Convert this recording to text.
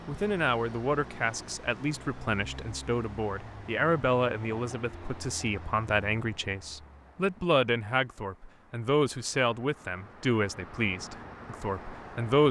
Within an hour, the water casks at least replenished and stowed aboard, the Arabella and the Elizabeth put to sea upon that angry chase. Let Blood and Hagthorpe, and those who sailed with them, do as they pleased. Hagthorpe, and those